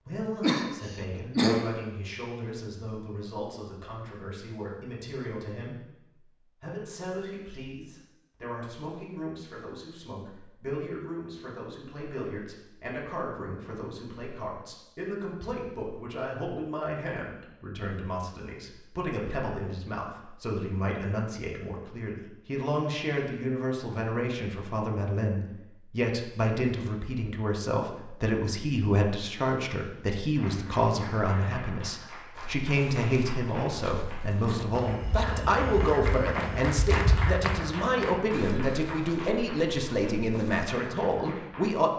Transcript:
"Well," said Bacon, shrugging his shoulders as though the results of the controversy were immaterial to him, "have it so if you please. There are smoking rooms for those who smoke, billiard rooms for those who play billiards, and a card room for those who play cards." "In the complaint book which I hold in my hand," returned Demosthenes, putting a pebble in his mouth so that he might enunciate more clearly. He had long shared the universal veneration for Father Madeleine, yet by dint of repeating to herself that it was he who had discharged her, that he was the cause of her unhappiness, she came to hate him also, and most of all. "In fact, I will go further, and state that it is my opinion that if we do any legislating in the matter at all, we ought